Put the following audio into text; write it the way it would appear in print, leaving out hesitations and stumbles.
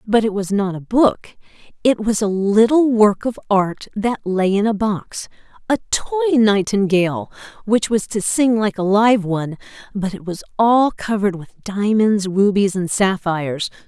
But it was not a book. It was a little work of art that lay in a box, a toy nightingale, which was to sing like a live one, but it was all covered with diamonds, rubies, and sapphires,